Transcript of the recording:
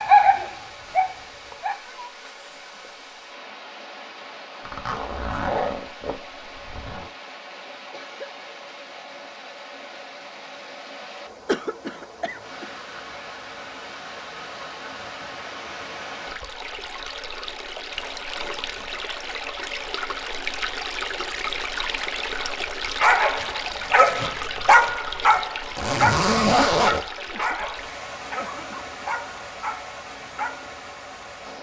(no speech)